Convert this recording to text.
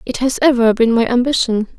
It has ever been my ambition.